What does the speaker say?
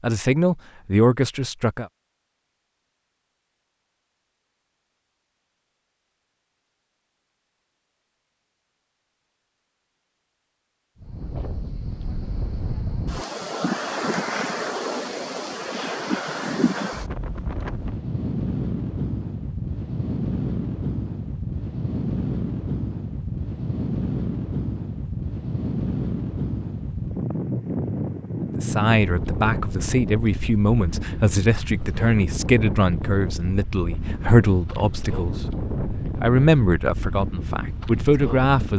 At a signal, the orchestra struck up. Side or at the back of the seat every few moments as the district attorney skidded round curves and literally hurdled obstacles. I remembered a forgotten fact, which photograph